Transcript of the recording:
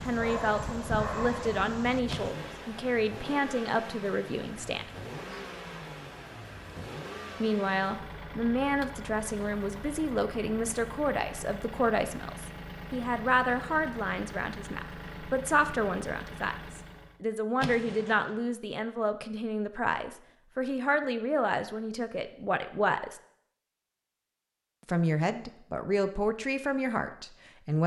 Henry felt himself lifted on many shoulders and carried panting up to the reviewing stand. Meanwhile, the man of the dressing room was busy locating Mr. Cordyce of the Cordyce Mills. He had rather hard lines around his mouth, but softer ones around his eyes. It is a wonder he did not lose the envelope containing the prize, for he hardly realized when he took it what it was. From your head, but real poetry from your heart.